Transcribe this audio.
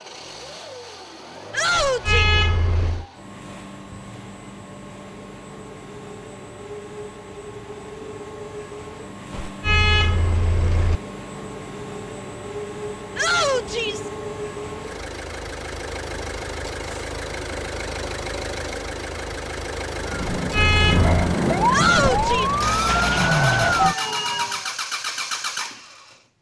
(no speech)